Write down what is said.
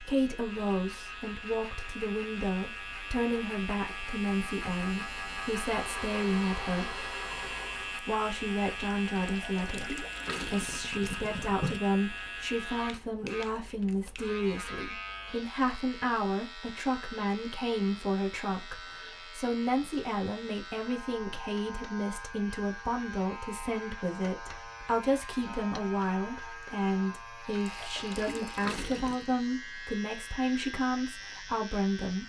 Kate arose and walked to the window, turning her back to Nancy Ellen, who sat staring at her, while she read John Jordan's letter. As she stepped out to them, she found them laughing mysteriously. In half an hour, a truckman came for her trunk, so Nancy Ellen made everything Kate had missed into a bundle to send with it. I'll just keep them a while, and if she doesn't ask about them, the next time she comes, I'll burn them.